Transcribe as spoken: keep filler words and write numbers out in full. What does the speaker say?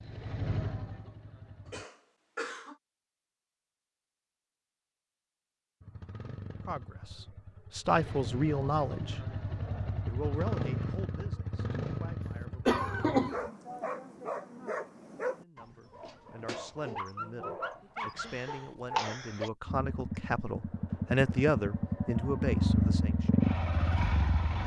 Progress stifles real knowledge. It will relegate the whole business to the quagmire of a in number and are slender in the middle, expanding at one end into a conical capital, and at the other into a base of the same shape.